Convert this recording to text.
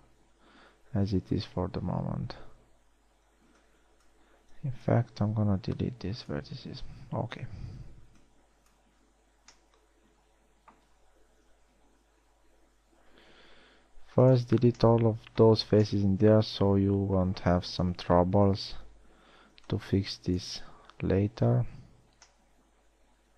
as it is for the moment. In fact, I'm gonna delete these vertices. Okay. First, delete all of those faces in there so you won't have some troubles to fix this later.